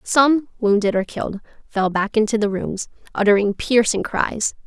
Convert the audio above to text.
Some, wounded or killed, fell back into the rooms, uttering piercing cries.